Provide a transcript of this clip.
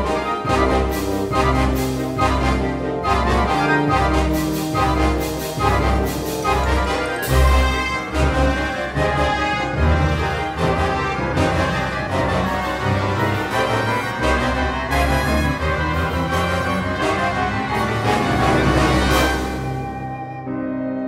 (no speech)